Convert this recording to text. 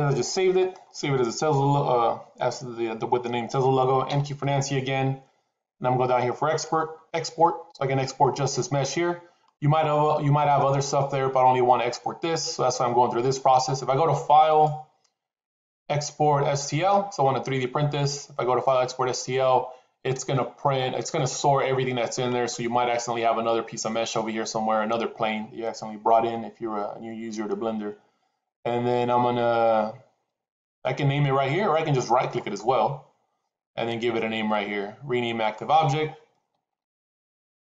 I just saved it. Save it as a Tesla with the name Tesla logo. N key for Nancy again. And I'm gonna go down here for export, so I can export just this mesh here. You might have other stuff there, but I only want to export this, so that's why I'm going through this process. If I go to File, Export STL, so I want to 3D print this. If I go to File, Export STL, it's gonna sort everything that's in there. So you might accidentally have another piece of mesh over here somewhere, another plane that you accidentally brought in if you're a new user to Blender. And then I can name it right here, or I can just right click it as well and then give it a name right here. Rename active object.